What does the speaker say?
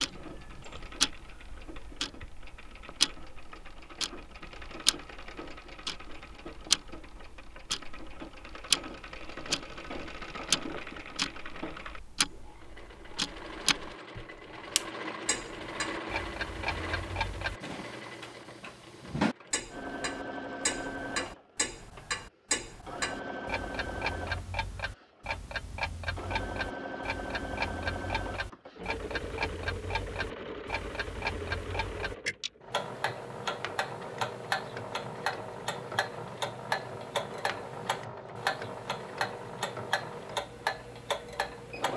(no speech)